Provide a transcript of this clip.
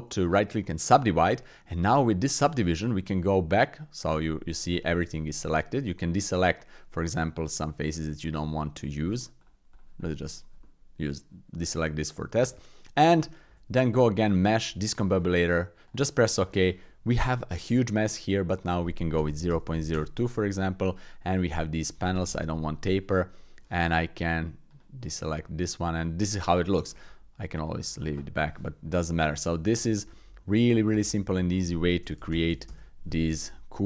to right click and subdivide, and now with this subdivision we can go back. So you see everything is selected. You can deselect, for example, some faces that you don't want to use. Let's just deselect this for test, and then go again, mesh, discombobulator, just press OK. We have a huge mess here, but now we can go with 0.02 for example, and we have these panels. I don't want taper, and I can deselect this one, and this is how it looks. I can always leave it back, but it doesn't matter. So this is really simple and easy way to create these cool